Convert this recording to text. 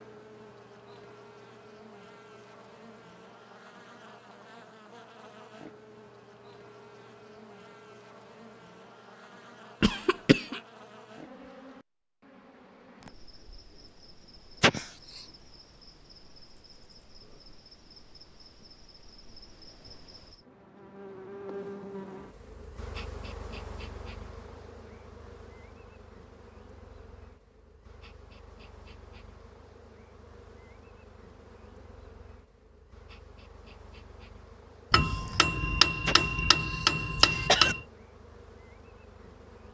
(no speech)